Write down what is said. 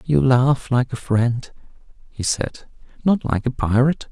"You laugh like a friend," he said, "not like a pirate."